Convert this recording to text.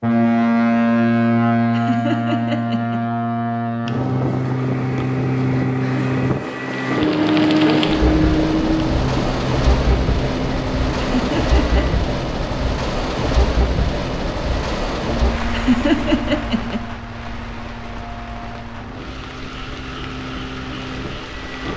(no speech)